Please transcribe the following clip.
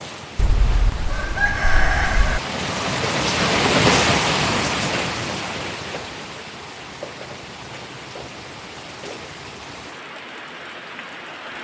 (no speech)